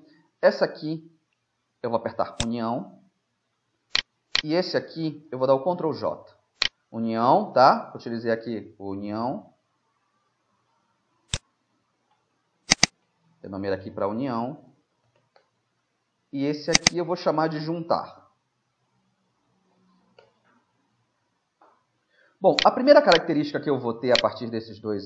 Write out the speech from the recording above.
Essa aqui eu vou apertar união. E esse aqui eu vou dar o Ctrl J. União, tá? Utilizei aqui união. Denomeiro aqui para união. E esse aqui eu vou chamar de juntar. Bom, a primeira característica que eu vou ter a partir desses dois